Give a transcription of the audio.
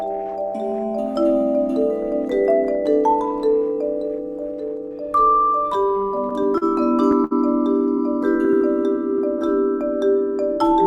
(no speech)